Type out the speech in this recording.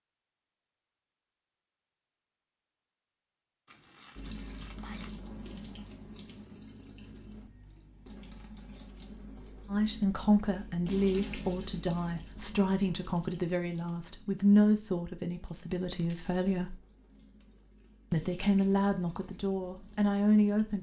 Fight and conquer and live or to die, striving to conquer to the very last, with no thought of any possibility of failure. But there came a loud knock at the door, and I only opened